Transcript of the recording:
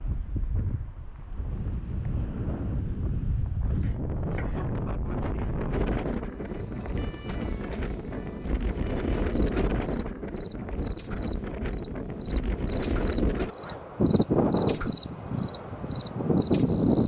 (no speech)